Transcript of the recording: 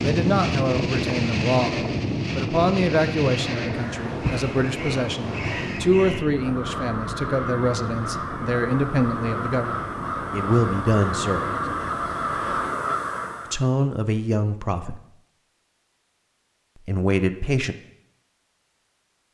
They did not, however, retain them long, but upon the evacuation of the country as a British possession, 2 or 3 English families took up their residence there independently of the government. It will be done, sir. Tone of a young prophet, and waited patiently